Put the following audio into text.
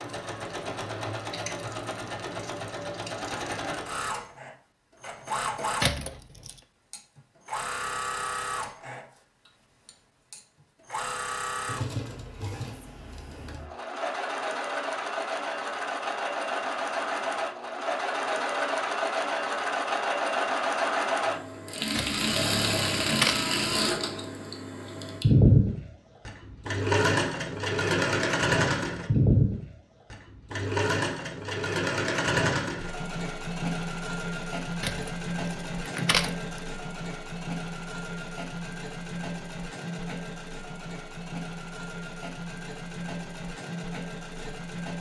(no speech)